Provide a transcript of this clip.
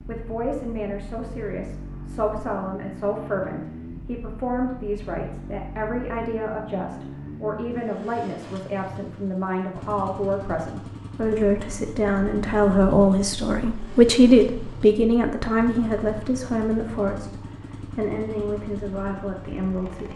With voice and manner so serious, so solemn, and so fervent, he performed these rites that every idea of jest or even of lightness was absent from the mind of all who were present. Urged her to sit down and tell her all his story, which he did, beginning at the time he had left his home in the forest and ending with his arrival at the Emerald City.